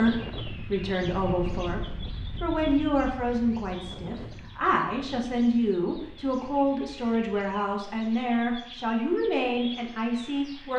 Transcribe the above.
returned Oglethorpe, for when you are frozen quite stiff, I shall send you to a cold storage warehouse, and there shall you remain an icy